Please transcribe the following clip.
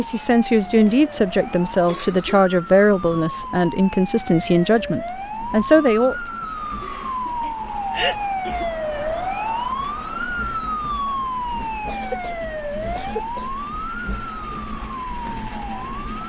Censors do indeed subject themselves to the charge of variableness and inconsistency in judgment, and so they ought.